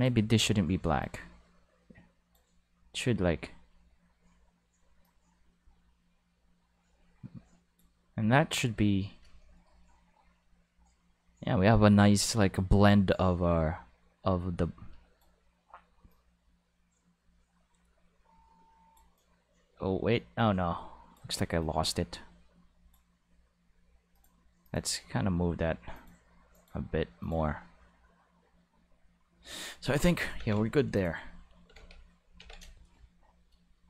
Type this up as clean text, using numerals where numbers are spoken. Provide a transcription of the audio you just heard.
Maybe this shouldn't be black. It should like... And that should be... Yeah, we have a nice like blend of the... Oh wait, oh no. Looks like I lost it. Let's kind of move that a bit more. So I think, yeah, we're good there.